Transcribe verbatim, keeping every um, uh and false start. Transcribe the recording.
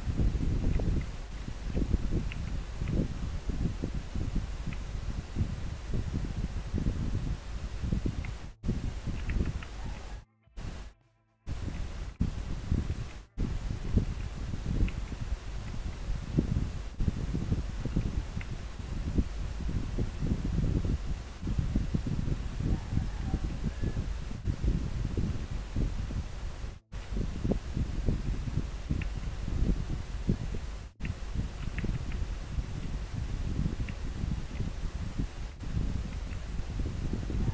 (no speech)